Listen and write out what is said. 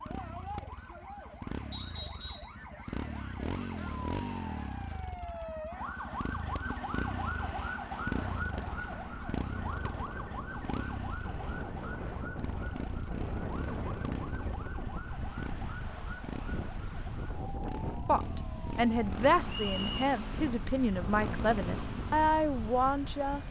Spot, and had vastly enhanced his opinion of my cleverness. I want ya